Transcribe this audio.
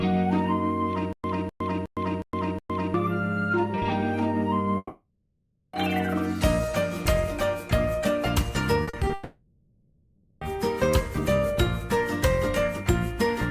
(no speech)